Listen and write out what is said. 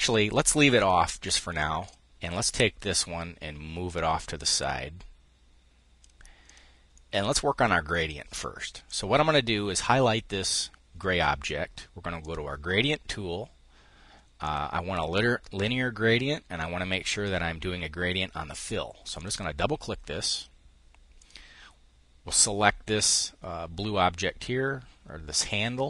Actually, let's leave it off just for now. And let's take this one and move it off to the side. And let's work on our gradient first. So what I'm going to do is highlight this gray object. We're going to go to our gradient tool. I want a linear gradient, and I want to make sure that I'm doing a gradient on the fill. So I'm just going to double click this. We'll select this blue object here, or this handle.